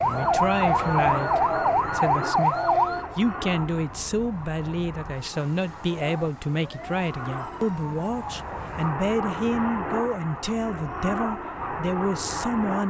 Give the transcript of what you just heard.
You may try if you like, said the smith. You can do it so badly that I shall not be able to make it right again. He pulled the watch and bade him go and tell the devil there was someone